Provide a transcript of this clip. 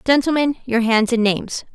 Gentlemen, your hands and names.